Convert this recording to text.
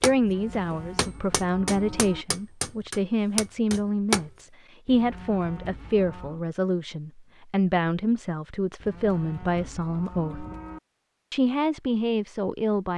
During these hours of profound meditation, which to him had seemed only minutes, he had formed a fearful resolution, and bound himself to its fulfillment by a solemn oath. "She has behaved so ill by